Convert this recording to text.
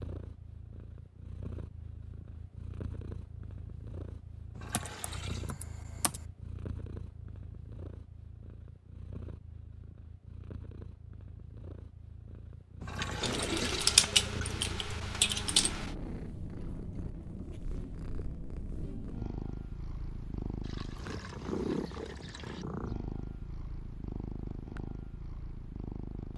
(no speech)